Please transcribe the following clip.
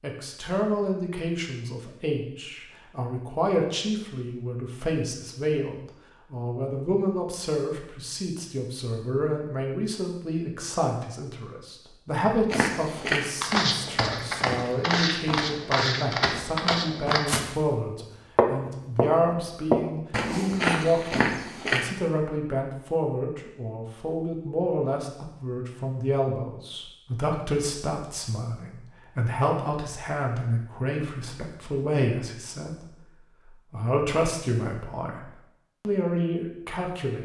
External indications of age are required chiefly where the face is veiled, or where the woman observed precedes the observer and may recently excite his interest. The habits of the seamstress are indicated by the neck suddenly bending forward and the arms being even walking, considerably bent forward or folded more or less upward from the elbows. The doctor stopped smiling and held out his hand in a grave, respectful way as he said, "I'll trust you, my boy. Clearly calculated.